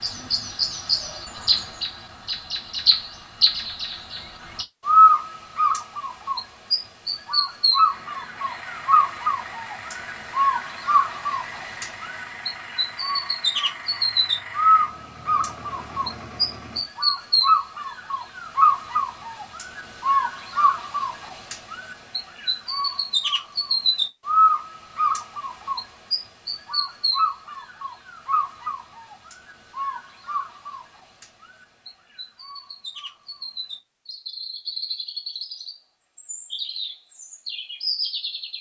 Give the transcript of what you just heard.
(no speech)